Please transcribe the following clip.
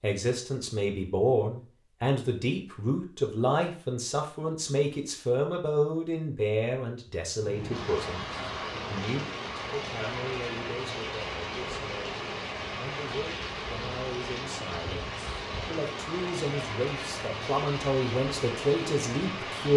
Existence may be born, and the deep root of life and sufferance make its firm abode in bare and desolated bosoms. Mute the camel labours with their headless head, and the wood cries in silence, till of treason's race the promontory whence the traitors leap